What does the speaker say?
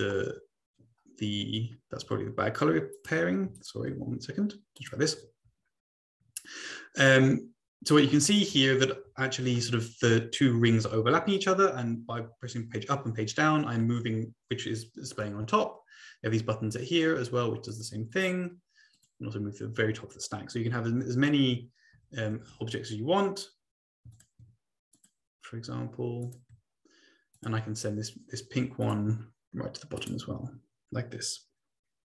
that's probably the bad color pairing. Sorry, 1 second, to try this. So what you can see here that actually sort of the two rings are overlapping each other, and by pressing page up and page down, I'm moving which is displaying on top. You have these buttons at here as well, which does the same thing. And also move to the very top of the stack. So you can have as many objects as you want, for example, and I can send this pink one right to the bottom as well, like this.